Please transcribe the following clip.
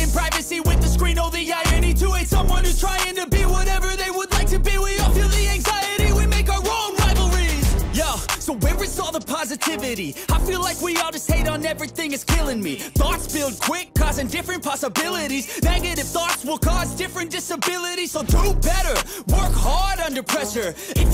in privacy with the screen. Oh, the irony to hate someone who's trying to be whatever they would like to be. We all feel the anxiety, we make our own rivalries. Yo, so where is all the positivity? I feel like we all just hate on everything, it's killing me. Thoughts build quick, causing different possibilities. Negative thoughts will cause different disabilities. So do better, work hard under pressure.